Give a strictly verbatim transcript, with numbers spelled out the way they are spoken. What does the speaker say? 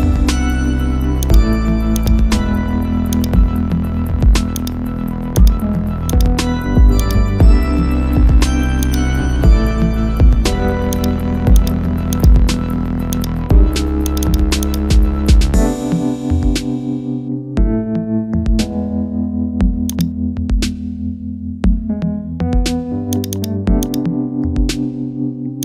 (no speech)